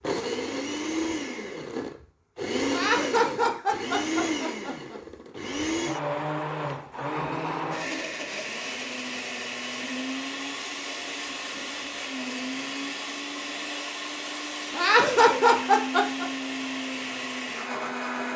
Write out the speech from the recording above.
(no speech)